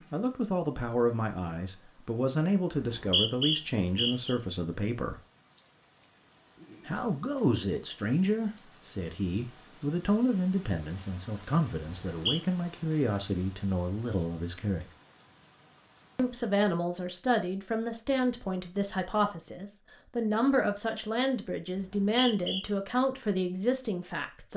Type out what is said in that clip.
I looked with all the power of my eyes, but was unable to discover the least change in the surface of the paper. "How goes it, stranger?" said he, with a tone of independence and self-confidence that awakened my curiosity to know a little of his character. Groups of animals are studied from the standpoint of this hypothesis. The number of such land bridges demanded to account for the existing facts